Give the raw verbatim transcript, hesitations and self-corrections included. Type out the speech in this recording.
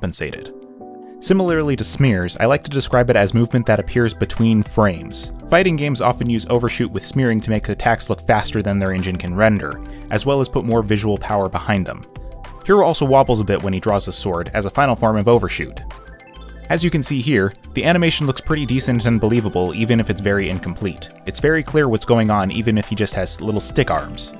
compensated. Similarly to smears, I like to describe it as movement that appears between frames. Fighting games often use overshoot with smearing to make attacks look faster than their engine can render, as well as put more visual power behind them. Hero also wobbles a bit when he draws his sword, as a final form of overshoot. As you can see here, the animation looks pretty decent and believable even if it's very incomplete. It's very clear what's going on even if he just has little stick arms.